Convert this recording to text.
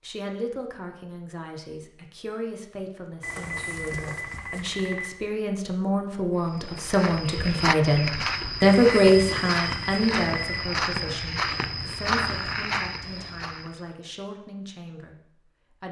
She had little carking anxieties, a curious faithfulness seemed to rule her, and she experienced a mournful want of someone to confide in. Whenever Grace had any doubts of her position, the sense of contact in time was like a shortening chamber.